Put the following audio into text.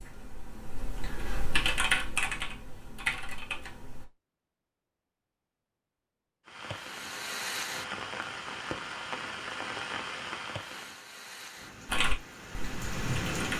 (no speech)